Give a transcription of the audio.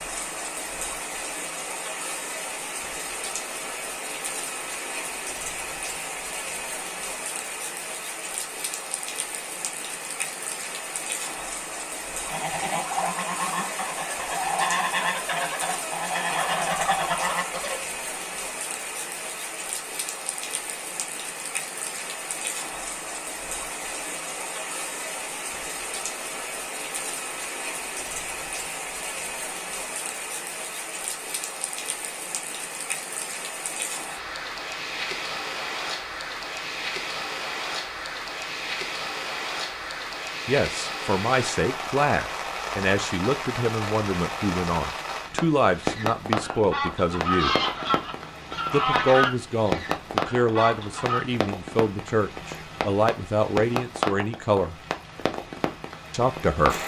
Yes, for my sake, glad. And as she looked at him in wonderment, he went on, 2 lives should not be spoilt because of you. The dip of gold was gone. The clear light of a summer evening filled the church, a light without radiance or any color. Talk to her.